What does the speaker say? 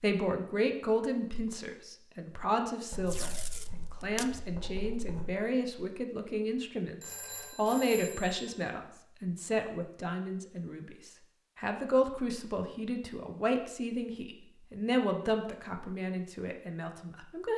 They bore great golden pincers, and prods of silver, and clamps and chains and various wicked-looking instruments, all made of precious metals, and set with diamonds and rubies. Have the gold crucible heated to a white seething heat, and then we'll dump the copper man into it and melt him up.